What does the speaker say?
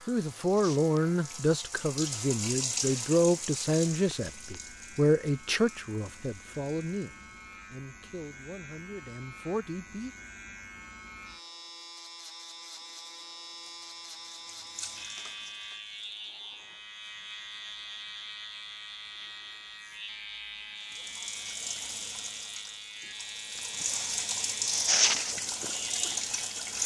Through the forlorn, dust-covered vineyards they drove to San Giuseppe, where a church roof had fallen in and killed 140 people.